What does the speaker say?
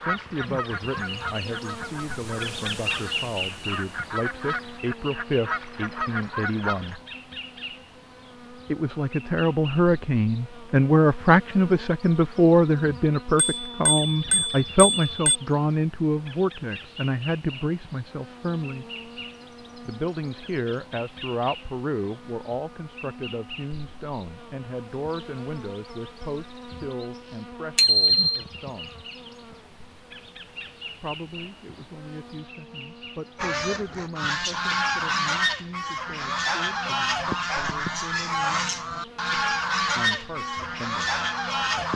Since the above was written, I have received a letter from Dr. Paul dated Leipzig, April 5th, 1881. It was like a terrible hurricane, and where a fraction of a second before there had been a perfect calm, I felt myself drawn into a vortex, and I had to brace myself firmly. The buildings here, as throughout Peru, were all constructed of hewn stone, and had doors and windows with posts, sills, and thresholds of stone. Probably it was only a few seconds, but so vivid were my impressions that it now seemed to show a spirit of the spectator for many and parts of